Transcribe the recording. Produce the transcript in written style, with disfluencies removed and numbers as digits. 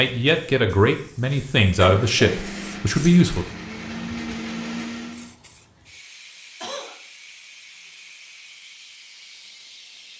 might yet get a great many things out of the ship, which would be useful.